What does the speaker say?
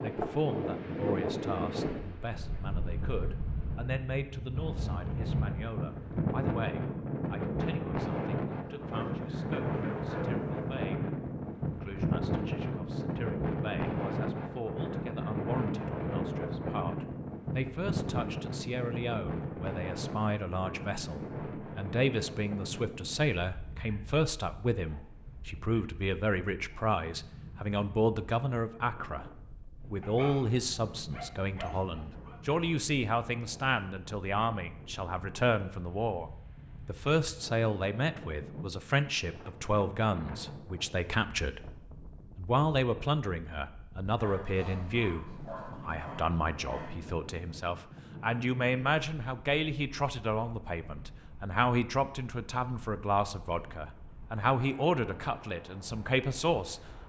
They performed that laborious task in the best manner they could, and then made to the north side of Hispaniola. By the way, I can tell you of something that would have found you scope for your satirical bay. Your conclusion as to Chichikov's satirical bay was, as before, altogether unwarranted on Nozdrev's part. They first touched at Sierra Leone, where they espied a large vessel, and Davis, being the swifter sailor, came first up with him. She proved to be a very rich prize, having on board the governor of Accra, with all his substance going to Holland. Surely you see how things stand until the army shall have returned from the war. The first sail they met with was a French ship of 12 guns, which they captured, and while they were plundering her, another appeared in view. I have done my job, he thought to himself, and you may imagine how gaily he trotted along the pavement, and how he dropped into a tavern for a glass of vodka, and how he ordered a cutlet and some caper sauce,